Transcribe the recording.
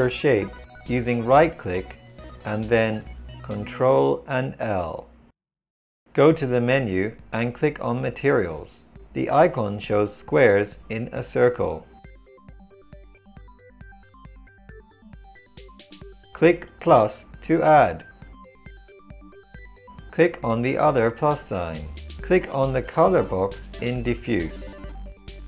shape using right-click and then Ctrl and L. Go to the menu and click on Materials. The icon shows squares in a circle. Click plus to add. Click on the other plus sign. Click on the color box in Diffuse.